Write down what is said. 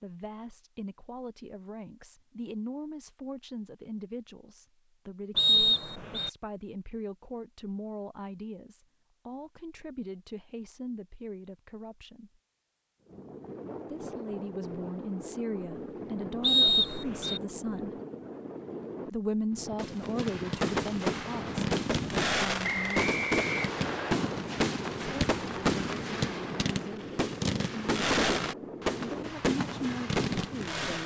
the vast inequality of ranks, the enormous fortunes of individuals, the ridicule fixed by the imperial court to moral ideas, all contributed to hasten the period of corruption. This lady was born in Syria, and a daughter of a priest of the sun. The women sought an orator to defend their cause.